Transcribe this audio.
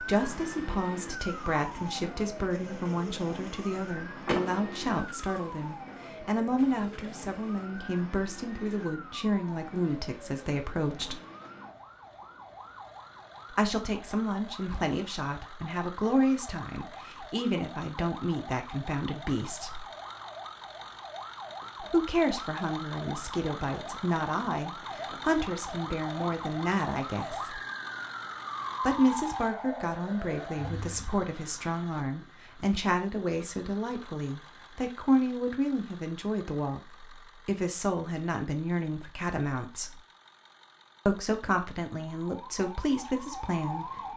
Just as he paused to take breath and shift his burden from one shoulder to the other, a loud shout startled him, and a moment after several men came bursting through the wood, cheering like lunatics as they approached. "I shall take some lunch and plenty of shot, and have a glorious time, even if I don't meet that confounded beast." "Who cares for hunger and mosquito bites? Not I. Hunters can bear more than that, I guess." But Mrs. Barker got on bravely with the support of his strong arm, and chatted away so delightfully that Corny would really have enjoyed the walk if his soul had not been yearning for catamounts. He spoke so confidently and looked so pleased with his plan